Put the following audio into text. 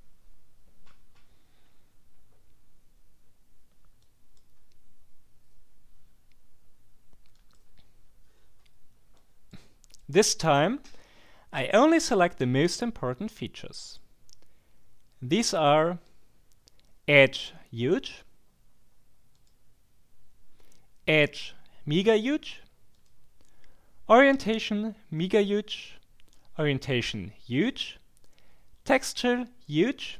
This time, I only select the most important features. These are edge huge, edge mega huge, orientation mega huge, orientation huge, texture huge,